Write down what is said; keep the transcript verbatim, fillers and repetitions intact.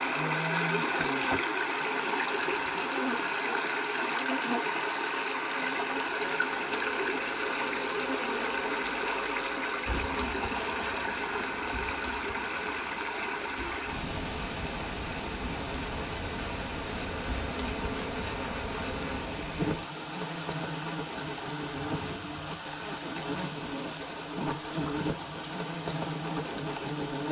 (no speech)